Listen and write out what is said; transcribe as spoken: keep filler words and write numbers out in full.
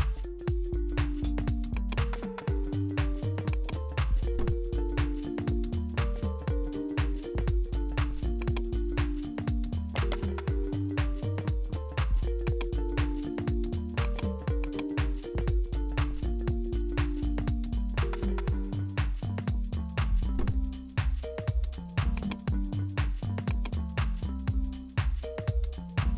(no speech)